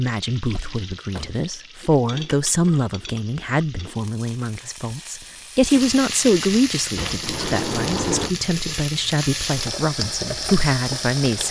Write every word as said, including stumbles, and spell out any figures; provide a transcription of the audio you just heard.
Imagine Booth would have agreed to this, for, though some love of gaming had been formerly among his faults, yet he was not so egregiously addicted to that vice as to be tempted by the shabby plight of Robinson, who had, if I may